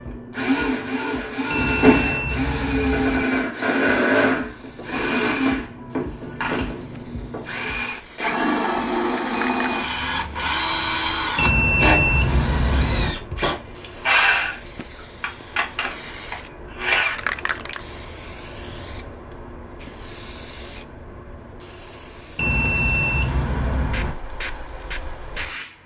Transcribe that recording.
(no speech)